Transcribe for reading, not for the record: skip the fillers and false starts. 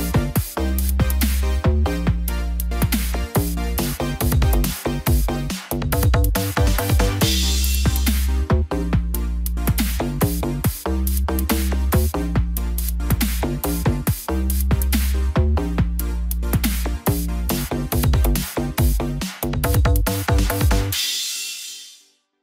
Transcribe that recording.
(no speech)